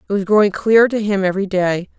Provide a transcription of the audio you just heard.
It was growing clearer to him every day